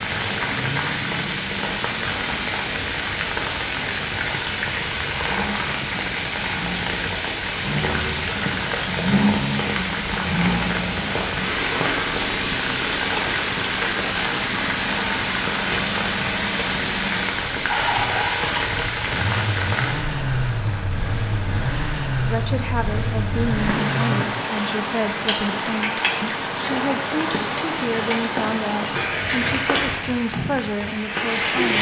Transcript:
Wretched habit of being honest, and she said, flipping the phone. She had ceased to hear being found out, and she took a strange pleasure in the correspondence.